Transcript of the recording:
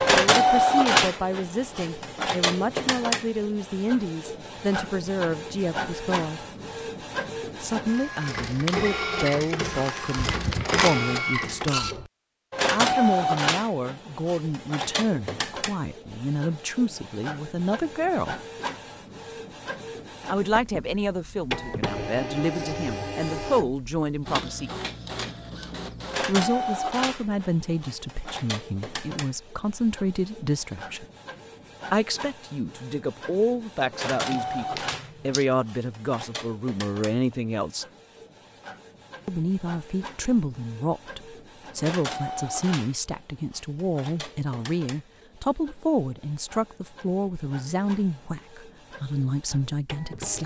They would have perceived that by resisting they were much more likely to lose the Indies than to preserve Guipuzcoa. Suddenly I remembered Bell, Balcom, formerly with the Star. After more than an hour, Gordon returned quietly and unobtrusively with another girl. I would like to have any other film taken out there delivered to him, and the whole joined in proper sequence. The result was far from advantageous to picture-making. It was concentrated distraction. I expect you to dig up all the facts about these people, every odd bit of gossip or rumor or anything else. Beneath our feet trembled and rocked. Several flats of scenery stacked against a wall at our rear toppled forward and struck the floor with a resounding whack, not unlike some gigantic slap.